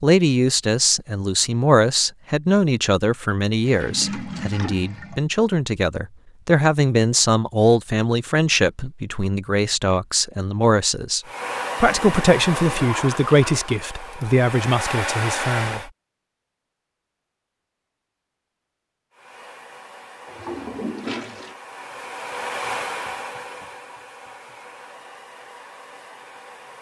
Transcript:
Lady Eustace and Lucy Morris had known each other for many years, had indeed been children together, there having been some old family friendship between the Greystocks and the Morrises. Practical protection for the future is the greatest gift of the average muscular to his family.